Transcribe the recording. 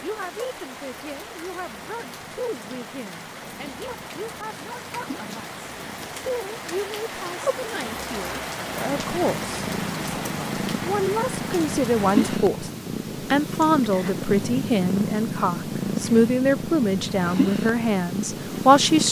You have eaten with him, you have drunk food with him, and yet you have not talked of us. Still, you may pass the night here. Of course. One must consider one's horse. And fondled the pretty hen and cock, smoothing their plumage down with her hands, while she